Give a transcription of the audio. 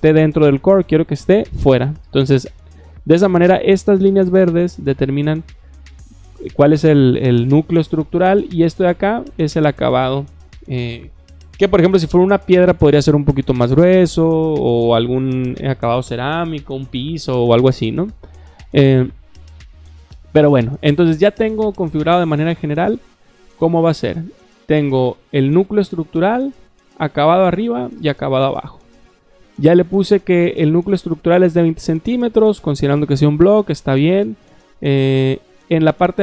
esté dentro del core, quiero que esté fuera. Entonces, de esa manera, estas líneas verdes determinan cuál es el núcleo estructural, y esto de acá es el acabado. Que por ejemplo, si fuera una piedra podría ser un poquito más grueso, o algún acabado cerámico, un piso o algo así, ¿no? Pero bueno, entonces ya tengo configurado de manera general cómo va a ser. Tengo el núcleo estructural, acabado arriba y acabado abajo. Ya le puse que el núcleo estructural es de 20 centímetros, considerando que sea un bloque, está bien. En la parte